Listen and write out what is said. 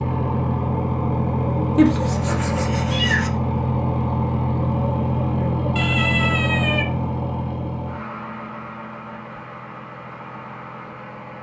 (no speech)